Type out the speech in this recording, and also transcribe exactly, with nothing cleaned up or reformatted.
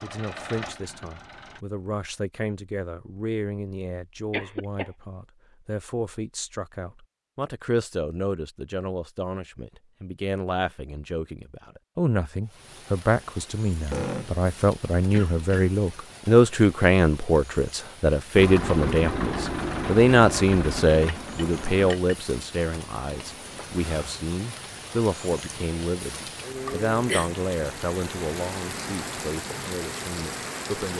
They did not flinch this time. With a rush they came together, rearing in the air, jaws wide apart. Their forefeet struck out. Monte Cristo noticed the general astonishment and began laughing and joking about it. Oh, nothing. Her back was to me now, but I felt that I knew her very look. And those two crayon portraits that have faded from the dampness, do they not seem to say, with the pale lips and staring eyes, "We have seen"? Villefort became livid. Madame Danglars fell into a long seat placed near the chimney, opened